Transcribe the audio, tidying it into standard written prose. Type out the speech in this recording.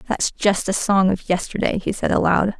That's just a song of yesterday, he said aloud.